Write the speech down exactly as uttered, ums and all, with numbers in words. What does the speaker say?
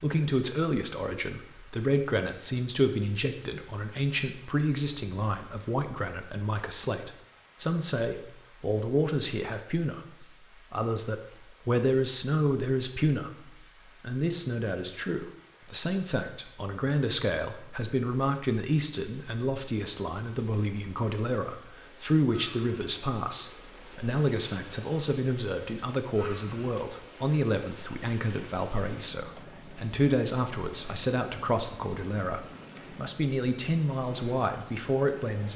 Looking to its earliest origin, the red granite seems to have been injected on an ancient pre-existing line of white granite and mica slate. Some say all the waters here have puna, others that where there is snow there is puna, and this no doubt is true. The same fact, on a grander scale, has been remarked in the eastern and loftiest line of the Bolivian Cordillera, through which the rivers pass. Analogous facts have also been observed in other quarters of the world. On the eleventh, we anchored at Valparaiso, and two days afterwards I set out to cross the Cordillera. It must be nearly ten miles wide before it blends